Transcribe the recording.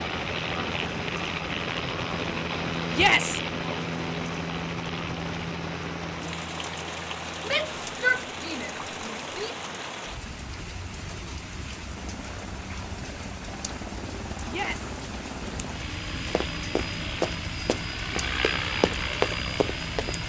Yes! Mr. Penis, you see? Yes!